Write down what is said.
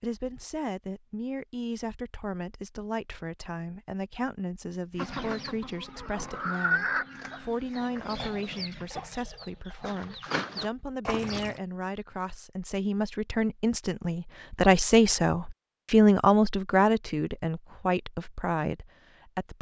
It has been said that mere ease after torment is delight for a time, and the countenances of these poor creatures expressed it now. 49 operations were successfully performed. Jump on the bay mare and ride across, and say he must return instantly, that I say so, feeling almost of gratitude and quite of pride at the